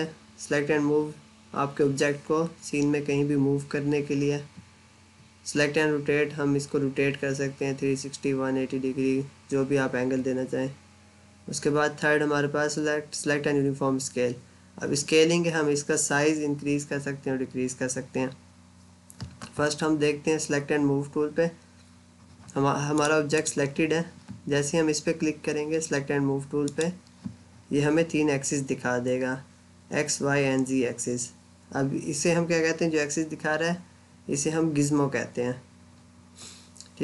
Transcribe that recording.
Select and move आपके object को scene में कहीं भी मूव करने के लिए। सेलेक्ट एंड रोटेट, हम इसको रोटेट कर सकते हैं 360 180 डिग्री, जो भी आप एंगल देना चाहें। उसके बाद थर्ड हमारे पास सेलेक्ट एंड यूनिफॉर्म स्केल। अब स्केलिंग है, हम इसका साइज़ इंक्रीज़ कर सकते हैं और डिक्रीज़ कर सकते हैं। फर्स्ट हम देखते हैं सेलेक्ट एंड मूव टूल पे, हमारा ऑब्जेक्ट सिलेक्टेड है। जैसे हम इस पर क्लिक करेंगे सेलेक्ट एंड मूव टूल पे, ये हमें 3 एक्सिस दिखा देगा, X, Y and Z axis. अब इसे हम क्या कहते हैं, जो एक्सिस दिखा रहा है इसे हम गिज़्मो कहते हैं।